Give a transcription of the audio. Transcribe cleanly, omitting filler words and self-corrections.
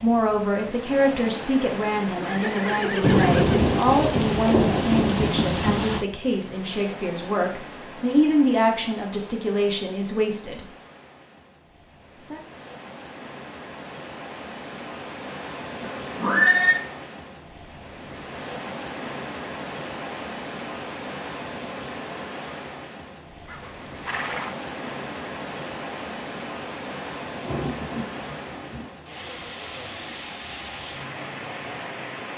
Moreover, if the characters speak at random and in a random way, all in one and the same diction, as is the case in Shakespeare's work, then even the action of gesticulation is wasted.